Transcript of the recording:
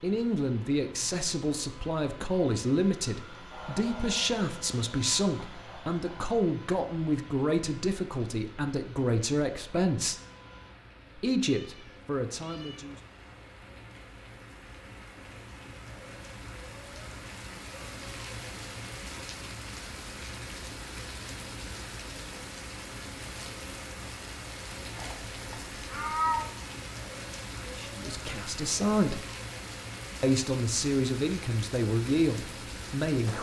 In England, the accessible supply of coal is limited. Deeper shafts must be sunk, and the coal gotten with greater difficulty and at greater expense. Egypt, for a time reduced. Was cast aside, based on the series of incomes they will yield, may increase.